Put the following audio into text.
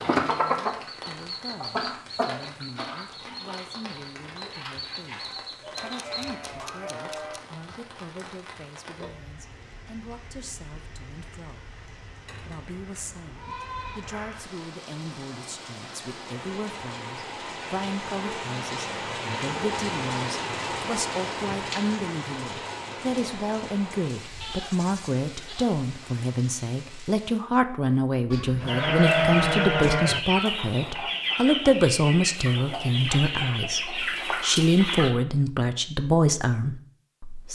rising wearily to her feet. But at length he heard it. Margaret covered her face with her hands and rocked herself to and fro. Robbie was silent. He drove through the elm-bordered streets with everywhere flowers, vine-covered houses, and velvety lawns. It was all quite unbelievable. That is well and good, but Margaret, don't, for heaven's sake, let your heart run away with your head when it comes to the business part of it. A look that was almost terror came to her eyes. She leaned forward and clutched the boy's arm.